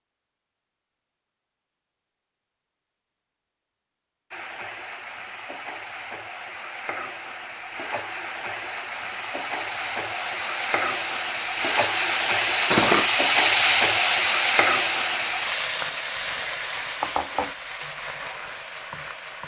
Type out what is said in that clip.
(no speech)